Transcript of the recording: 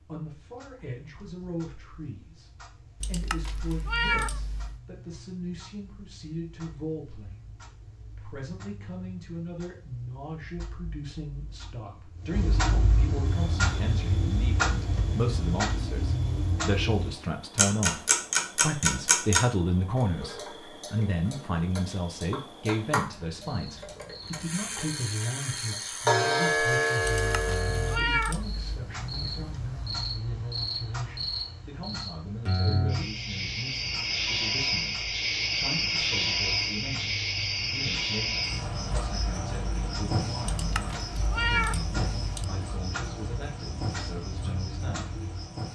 On the far edge was a row of trees, and it was toward this that the Sanusian proceeded to volplane, presently coming to another nausea-producing stop. During this halt, people were constantly entering and leaving, most of them officers. Their shoulder straps torn off. Frightened, they huddled in the corners, and then, finding themselves safe, gave vent to their spite. It did not take us long to explore every one exception we found in the alteration. The Commissar of the Military Revolutionary Committee was auditioning, trying to persuade the boys to remain. 3 minutes later, the Secretary opened fire on the